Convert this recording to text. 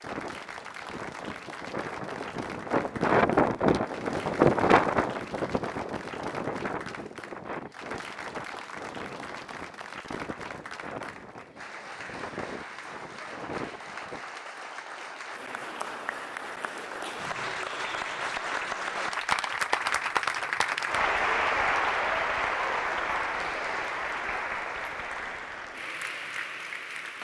(no speech)